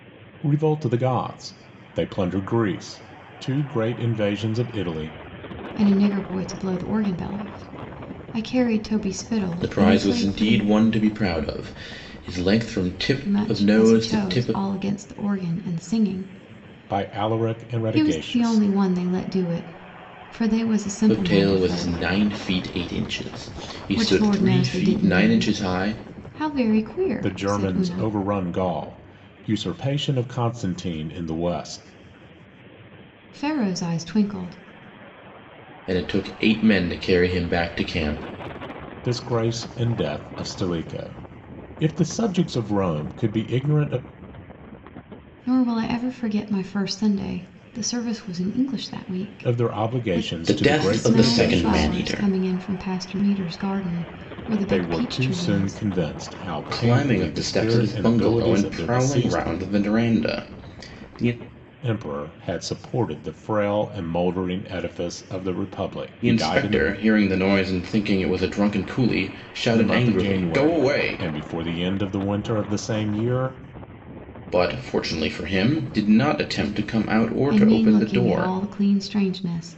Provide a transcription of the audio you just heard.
Revolt of the Goths. They plundered Greece. 2 great invasions of Italy. And a nigger boy to blow the organ bellows. I carried Toby's fiddle. The prize was indeed one to be proud of. His length from tip of nose to tip of... all against the organ and singing. By Alaric and Redigacius. He was the only one they let do it, for they was a simple tail was 9 feet 8 inches. He stood 3 feet 9 inches high. How very queer. The Germans overrun Gaul. Usurpation of Constantine in the west. Pharaoh's eyes twinkled. And it took 8 men to carry him back to camp. Disgrace and death of Stilicho. If the subjects of Rome could be ignorant of... Nor will I ever forget my first Sunday. The service was in English that week. Of their obligations to the great... The death of the second man-eater. Coming in from Pastor Meter's garden, where the big peach tree was. They were too soon convinced how climbing up the steps of his bungalow and prowling round the veranda. The emperor had supported the frail and moldering edifice of the Republic. The inspector, hearing the noise and thinking it was a drunken coolie, shouted angrily, "Go away!" And before the end of the winter of the same year... But, fortunately for him, did not attempt to come out or to open the door. All the clean strangeness